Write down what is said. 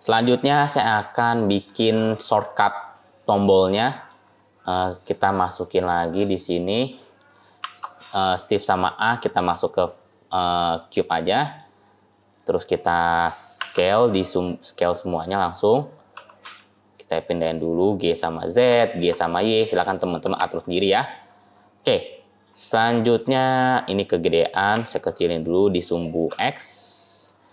Selanjutnya saya akan bikin shortcut tombolnya. Kita masukin lagi di sini. Shift sama A kita masuk ke cube aja. Terus kita scale, scale semuanya langsung. Kita pindahin dulu G sama Z, G sama Y. Silahkan teman-teman atur sendiri ya. Oke, selanjutnya ini kegedean. Saya kecilin dulu di sumbu X.